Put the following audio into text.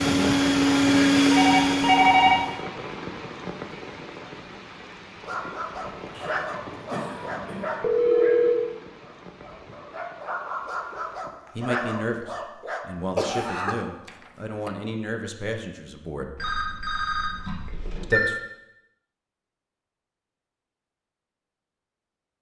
He might be nervous, and while the ship is new, I don't want any nervous passengers aboard. Steps